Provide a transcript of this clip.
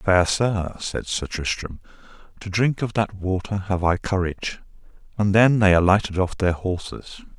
"Fair sir," said Sir Tristram, "to drink of that water have I courage." And then they alighted off their horses.